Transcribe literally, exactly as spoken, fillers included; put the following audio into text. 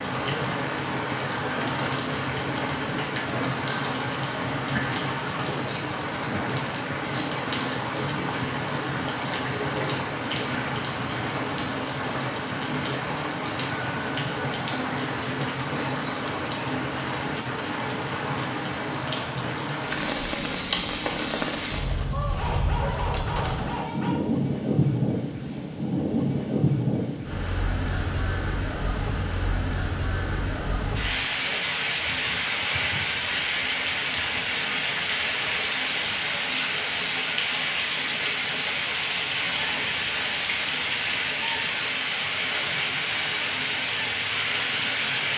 (no speech)